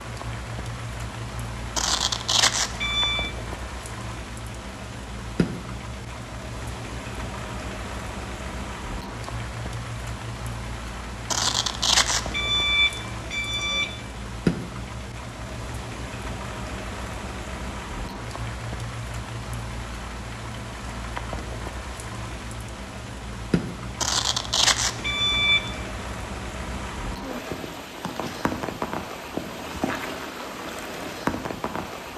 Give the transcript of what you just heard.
(no speech)